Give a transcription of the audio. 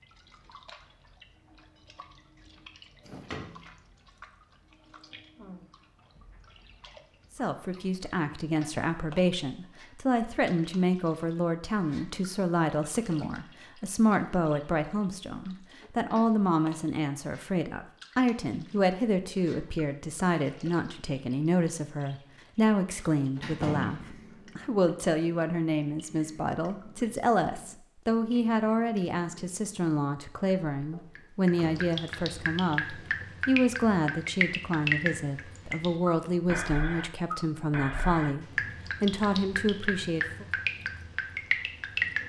Self refused to act against her approbation, till I threatened to make over Lord Townland to Sir Lydell Sycamore, a smart beau at Brighthelmstone, that all the mammas and aunts are afraid of. Ireton, who had hitherto appeared decided not to take any notice of her, now exclaimed with a laugh, "I will tell you what her name is, Miss Bydel. 'Tis L.S." Though he had already asked his sister-in-law to Clavering, when the idea had first come up, he was glad that she had declined the visit of a worldly wisdom which kept him from that folly, and taught him to appreciate